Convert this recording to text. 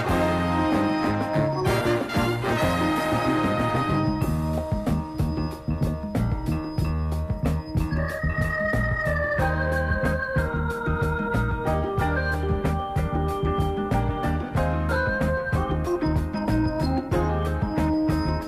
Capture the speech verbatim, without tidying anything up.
(no speech)